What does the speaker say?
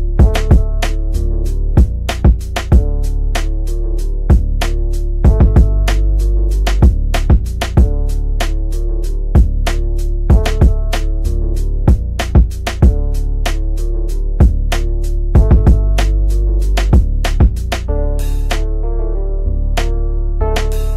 (no speech)